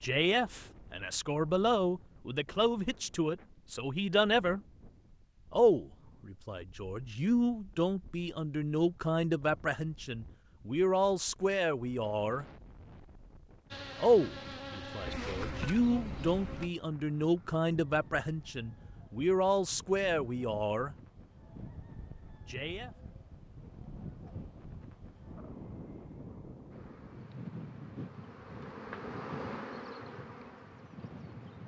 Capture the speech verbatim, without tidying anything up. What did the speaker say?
J F, and a score below, with a clove hitched to it, so he done ever. Oh, replied George, you don't be under no kind of apprehension. We're all square, we are. Oh, replied George, you don't be under no kind of apprehension. We're all square, we are. J F?